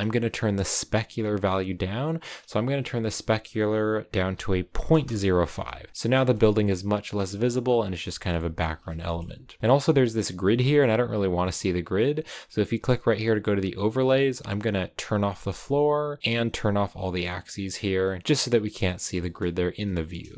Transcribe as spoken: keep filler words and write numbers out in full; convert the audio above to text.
I'm going to turn the specular value down. So I'm going to turn the specular down to a zero point zero five. So now the building is much less visible and it's just kind of a background element. And also there's this grid here and I don't really want to see the grid. So if you click right here to go to the overlays, I'm going to turn off the floor and turn off all the axes here just so that we can't see the grid there in the view.